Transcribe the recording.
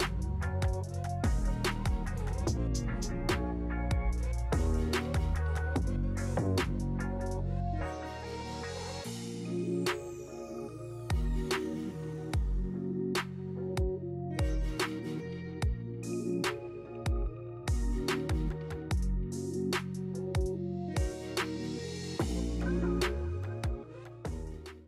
(no speech)